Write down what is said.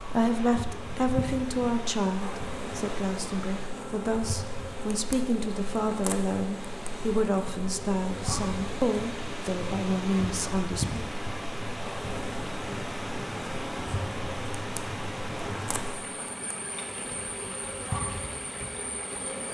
I have left everything to our child, said Glastonbury, for thus, when speaking to the father alone, he would often style the son, or, though by no means undisputed.